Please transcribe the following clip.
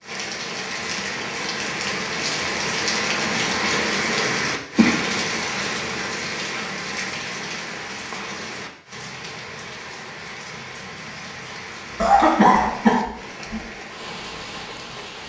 (no speech)